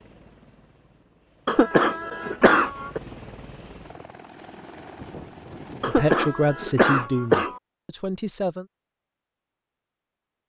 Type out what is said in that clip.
Petrograd City Duma. 27th.